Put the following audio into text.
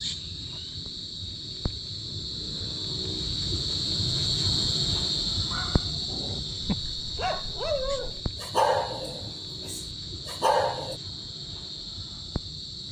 (no speech)